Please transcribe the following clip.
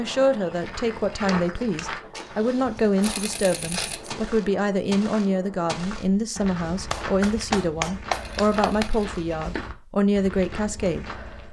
I assured her that, take what time they pleased, I would not go in to disturb them, but would be either in or near the garden, in this summer house, or in the cedar one, or about my poultry yard, or near the great cascade.